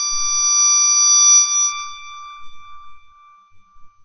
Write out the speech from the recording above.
(no speech)